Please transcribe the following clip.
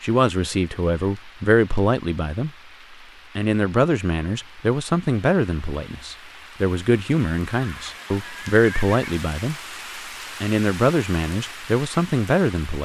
She was received, however, very politely by them, and in their brother's manners there was something better than politeness. There was good humor and kindness. Very politely by them, and in their brother's manners there was something better than politeness.